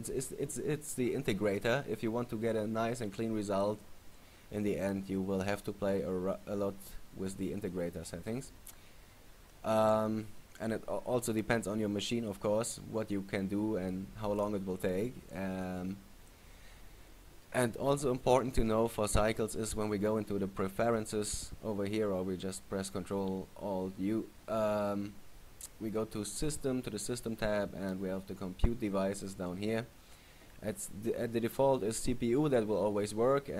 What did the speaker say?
It's the integrator. If you want to get a nice and clean result in the end, you will have to play a lot with the integrator settings. And it also depends on your machine, of course, what you can do and how long it will take. And also important to know for cycles is when we go into the preferences over here, or we just press Ctrl-Alt-U, we go to System, to the System tab, and we have the Compute Devices down here. At the default is CPU, that will always work,